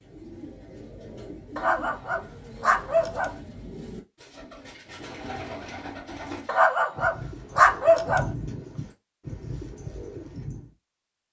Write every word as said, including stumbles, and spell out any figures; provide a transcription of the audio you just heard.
(no speech)